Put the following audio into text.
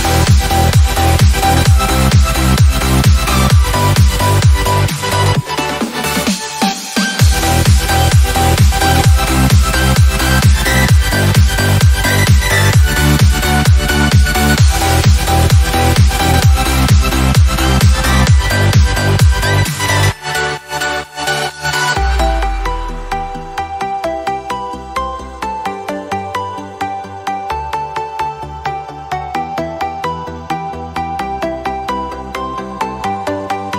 (no speech)